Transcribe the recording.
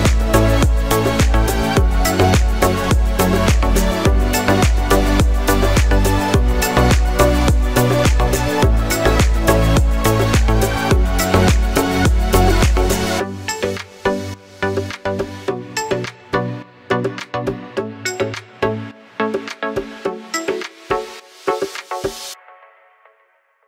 (no speech)